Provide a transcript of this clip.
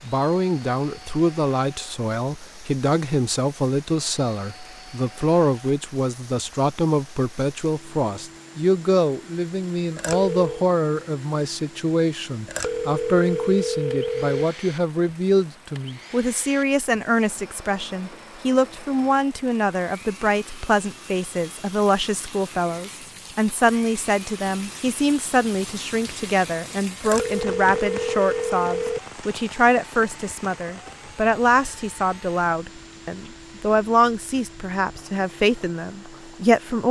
Burrowing down through the light soil, he dug himself a little cellar, the floor of which was the stratum of perpetual frost. You go, leaving me in all the horror of my situation, after increasing it by what you have revealed to me. With a serious and earnest expression, he looked from one to another of the bright, pleasant faces of the luscious schoolfellows, and suddenly said to them, he seemed suddenly to shrink together and broke into rapid, short sobs, which he tried at first to smother, but at last he sobbed aloud. And though I've long ceased perhaps to have faith in them, yet from